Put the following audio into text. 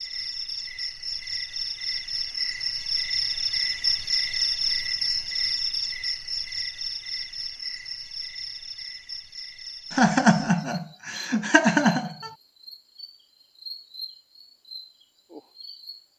(no speech)